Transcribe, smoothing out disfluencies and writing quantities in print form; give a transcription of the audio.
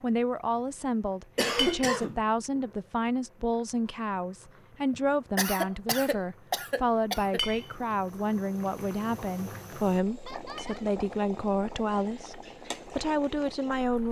When they were all assembled, he chose 1,000 of the finest bulls and cows, and drove them down to the river, followed by a great crowd wondering what would happen. "For him," said Lady Glencore to Alice, "but I will do it in my own